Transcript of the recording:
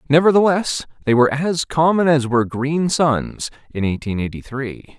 Nevertheless, they were as common as were green suns in 1883.